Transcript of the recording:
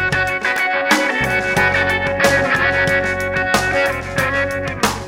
(no speech)